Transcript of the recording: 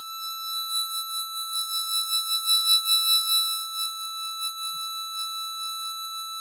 (no speech)